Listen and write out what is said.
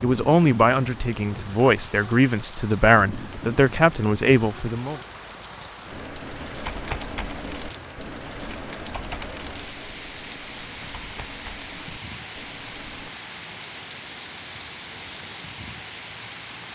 It was only by undertaking to voice their grievance to the Baron that their captain was able for the moment.